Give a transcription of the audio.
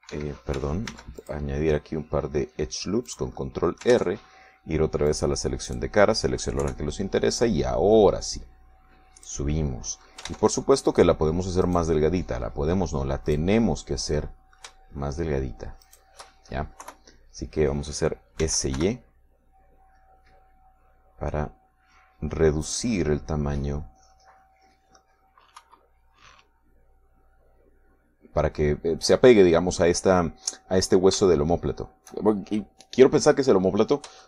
añadir aquí un par de Edge Loops con control R, ir otra vez a la selección de cara, seleccionar la que nos interesa y ahora sí, subimos. Y por supuesto que la podemos hacer más delgadita, la tenemos que hacer más delgadita, ¿ya? Así que vamos a hacer SY para reducir el tamaño, para que se apegue, digamos, a este hueso del omóplato. Quiero pensar que es el omóplato